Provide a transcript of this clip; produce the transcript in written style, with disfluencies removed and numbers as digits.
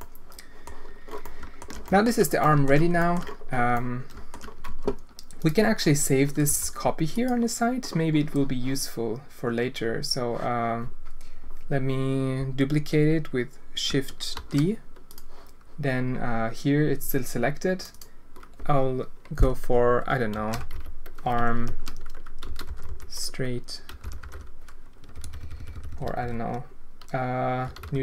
Now this is the arm ready now. We can actually save this copy here on the side. Maybe it will be useful for later. So let me duplicate it with Shift D. Then here it's still selected. I'll go for, I don't know, arm straight, or I don't know, new